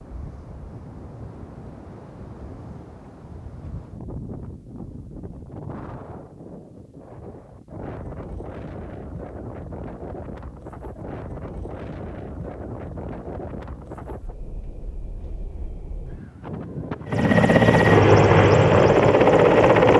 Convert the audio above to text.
(no speech)